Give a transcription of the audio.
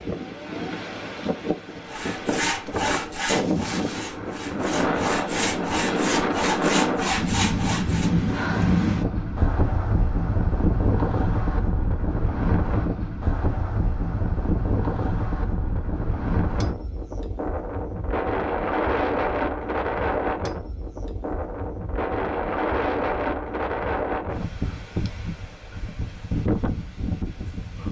(no speech)